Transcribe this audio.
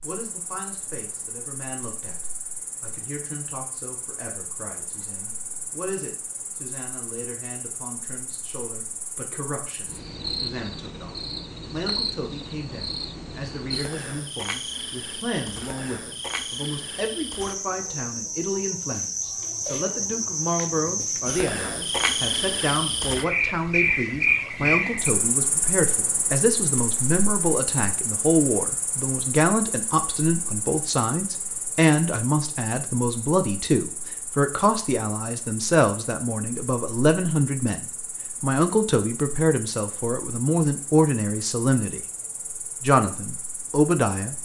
What is the finest face that ever man looked at? I could hear Trim talk so forever, cried Susanna. What is it? Susanna laid her hand upon Trim's shoulder. But corruption. Susanna took it off. My Uncle Toby came down, as the reader has been informed, with plans along with him, of almost every fortified town in Italy and Flanders. So let the Duke of Marlborough, or the allies, have set down before what town they pleased, my Uncle Toby was prepared for them. As this was the most memorable attack in the whole war, the most gallant and obstinate on both sides, and, I must add, the most bloody too, for it cost the allies themselves that morning above 1,100 men. My Uncle Toby prepared himself for it with a more than ordinary solemnity. Jonathan, Obadiah,